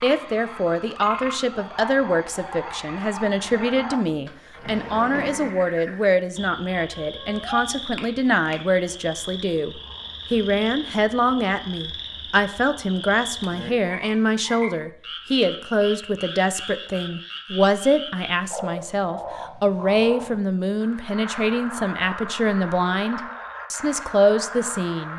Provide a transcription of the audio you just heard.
If, therefore, the authorship of other works of fiction has been attributed to me, and honor is awarded where it is not merited, and consequently denied where it is justly due. He ran headlong at me. I felt him grasp my hair and my shoulder. He had closed with a desperate thing. Was it, I asked myself, a ray from the moon penetrating some aperture in the blind? Darkness closed the scene.